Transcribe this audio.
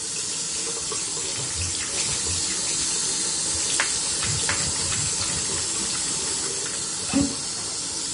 (no speech)